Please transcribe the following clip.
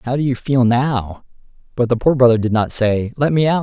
How do you feel now?" But the poor brother did not say, "Let me out."